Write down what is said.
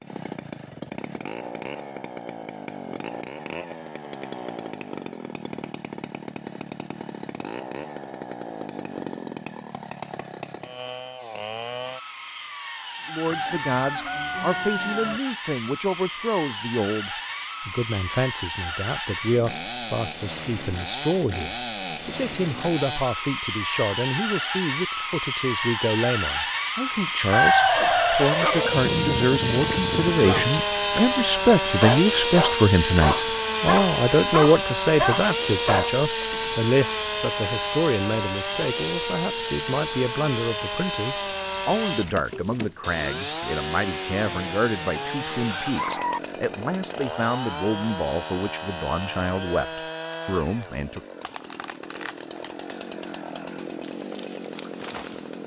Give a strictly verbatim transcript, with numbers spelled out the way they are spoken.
Lords, the gods are facing a new thing which overthrows the old. The good man fancies, no doubt, that we are fast asleep in the straw here. But let him hold up our feet to be shod, and he will see which foot it is we go lame on. I think, Charles, poor Mister Carton deserves more consideration and respect than you expressed for him tonight. Ah, I don't know what to say to that, said Sancho, unless that the historian made a mistake, or perhaps it might be a blunder of the printers. All in the dark, among the crags, in a mighty cavern guarded by two twin peaks, at last they found the golden ball for which the Dawn-Child wept. Room and took